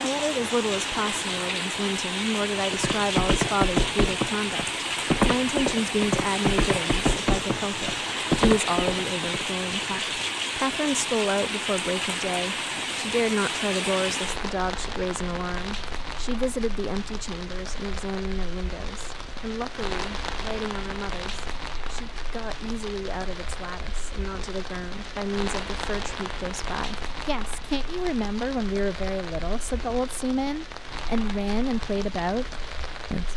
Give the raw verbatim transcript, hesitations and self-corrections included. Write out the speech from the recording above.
I ate as little as possible against Linton, nor did I describe all his father's brutal conduct, my intentions being to add no bitterness, if I could help it, to his already overflowing cup. Catherine stole out before break of day. She dared not try the doors lest the dog should raise an alarm. She visited the empty chambers and examined their windows, and luckily, lighting on her mother's, she got easily out of its lattice and onto the ground by means of the fir tree close by. Yes, can't you remember when we were very little, said the old seaman, and ran and played about?